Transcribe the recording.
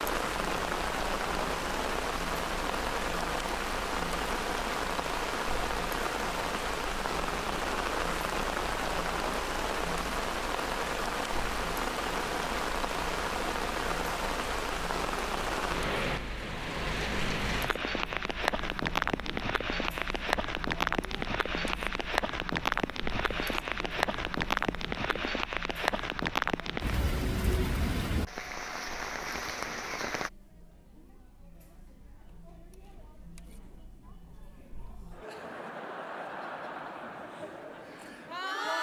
(no speech)